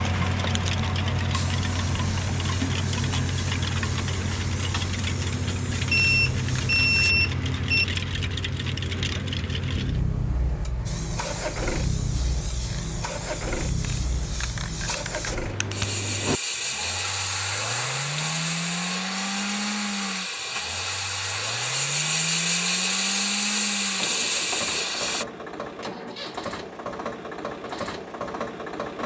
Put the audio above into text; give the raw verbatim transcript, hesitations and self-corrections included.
(no speech)